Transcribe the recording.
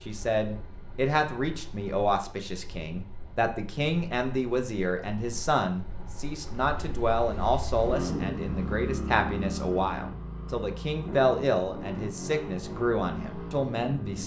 She said, "It hath reached me, O auspicious king, that the king and the wazir and his son ceased not to dwell in all solace and in the greatest happiness a while, till the king fell ill and his sickness grew on him. Till men